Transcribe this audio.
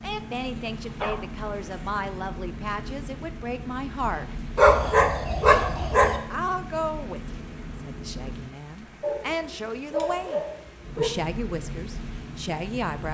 If anything should fade the colors of my lovely patches, it would break my heart. I'll go with you, said the Shaggy Man, and show you the way. With shaggy whiskers, shaggy eyebrows,